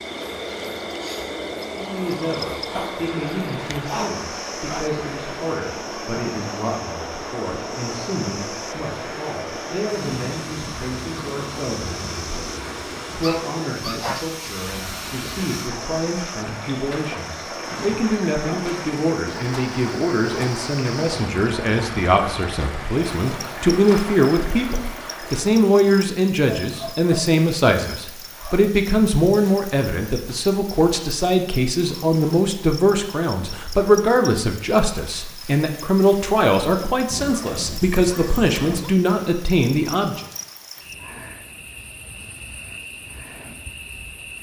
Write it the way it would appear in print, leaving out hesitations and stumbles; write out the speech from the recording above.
It is even considered because it is harder, but it is rotten, or and soon must fall. They are the men whose faces are celebrated, who are honored by culture and received with triumph and jubilation. They can do nothing but give orders, and they give orders and send their messengers, as the officer sent the policeman, to interfere with people. The same lawyers and judges, and the same assizers. But it becomes more and more evident that the civil courts decide cases on the most diverse grounds, but regardless of justice, and that criminal trials are quite senseless, because the punishments do not attain the object.